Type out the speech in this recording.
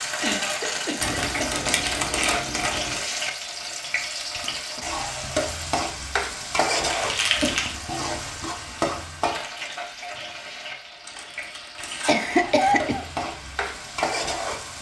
(no speech)